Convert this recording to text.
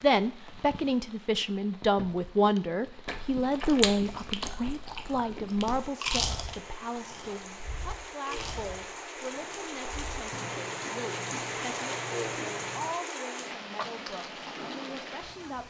Then, beckoning to the fisherman, dumb with wonder, he led the way up a great flight of marble steps to the palace door. Cut glass bowls were little netty chests of lilies that looked all the way from Meadow Brook, and they were freshened up